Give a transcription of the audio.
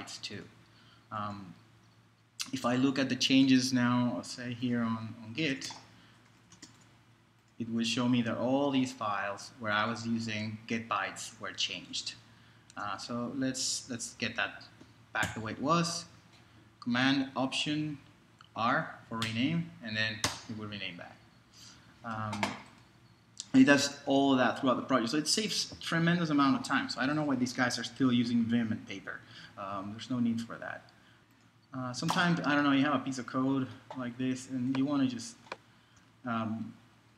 too. If I look at the changes now, I'll say here on Git, it will show me that all these files where I was using get bytes were changed. So let's get that back the way it was. Command Option R for rename, and then it will rename back. It does all of that throughout the project, so it saves a tremendous amount of time. So I don't know why these guys are still using Vim and paper. There's no need for that. Sometimes, I don't know, you have a piece of code like this, and you want to just